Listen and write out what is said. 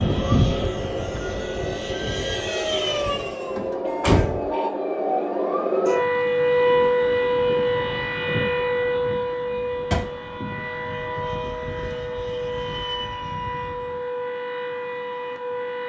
(no speech)